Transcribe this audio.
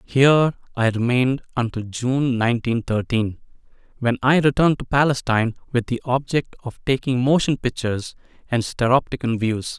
Here I remained until June 1913, when I returned to Palestine with the object of taking motion pictures and stereopticon views.